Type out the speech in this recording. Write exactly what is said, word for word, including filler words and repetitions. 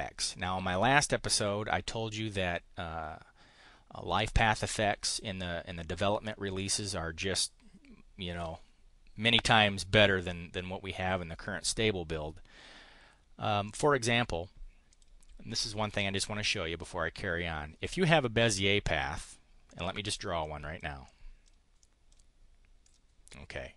effects. Now, in my last episode, I told you that uh, life path effects in the in the development releases are just, you know, many times better than than what we have in the current stable build. Um, for example, and this is one thing I just want to show you before I carry on. If you have a Bezier path, and let me just draw one right now. Okay.